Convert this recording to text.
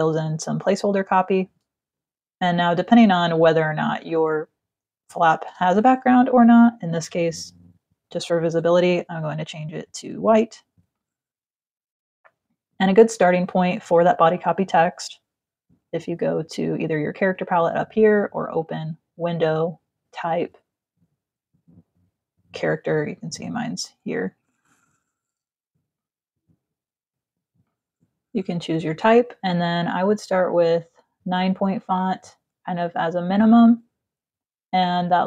fills in some placeholder copy. And now depending on whether or not your flap has a background or not, in this case, just for visibility, I'm going to change it to white. And a good starting point for that body copy text, if you go to either your character palette up here or open Window, Type, Character, you can see mine's here. You can choose your type, and then I would start with 9-point font kind of as a minimum, and that